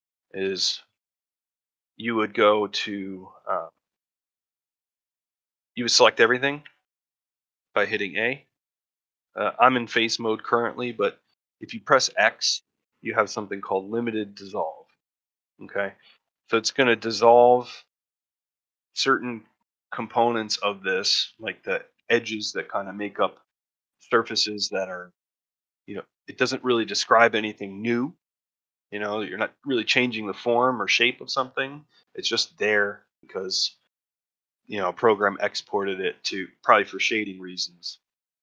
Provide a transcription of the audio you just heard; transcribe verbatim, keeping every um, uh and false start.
is you would go to, uh, you would select everything by hitting A. Uh, I'm in face mode currently, but if you press X, you have something called limited dissolve. Okay, so it's going to dissolve certain components of this, like the edges that kind of make up surfaces that are, you know, it doesn't really describe anything new. You know, you're not really changing the form or shape of something. It's just there because, you know, a program exported it to, probably for shading reasons.